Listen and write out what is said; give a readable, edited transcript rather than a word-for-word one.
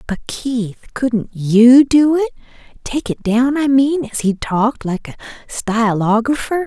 But Keith, couldn't you do it? Take it down, I mean, as he talked like a stylographer?